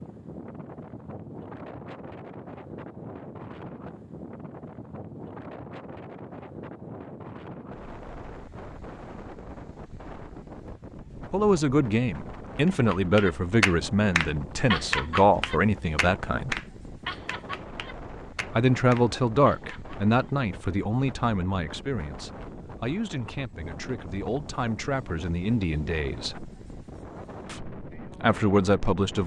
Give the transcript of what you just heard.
Polo is a good game, infinitely better for vigorous men than tennis or golf or anything of that kind. I then traveled till dark, and that night, for the only time in my experience, I used in camping a trick of the old-time trappers in the Indian days. Afterwards, I published a